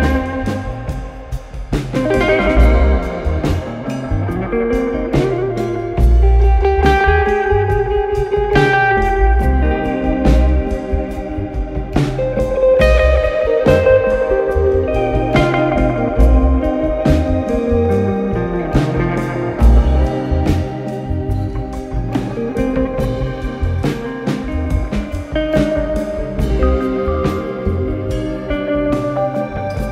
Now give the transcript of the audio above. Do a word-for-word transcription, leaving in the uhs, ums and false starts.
(no speech)